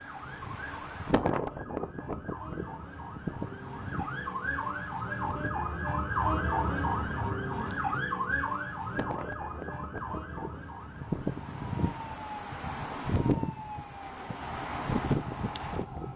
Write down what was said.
(no speech)